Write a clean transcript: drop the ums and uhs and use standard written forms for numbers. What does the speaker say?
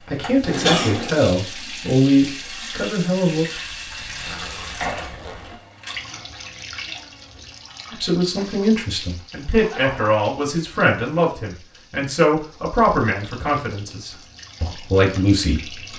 I can't exactly tell. Only, got a hell of a... Perhaps it was something interesting. And Pitt, after all, was his friend and loved him, and so a proper man for confidences. Like Lucy.